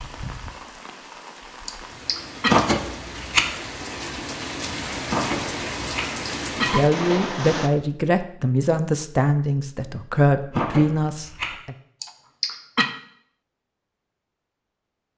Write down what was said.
Tell you that I regret the misunderstandings that occurred between us